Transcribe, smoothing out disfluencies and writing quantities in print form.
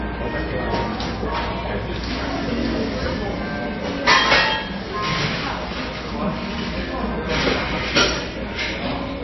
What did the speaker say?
(no speech)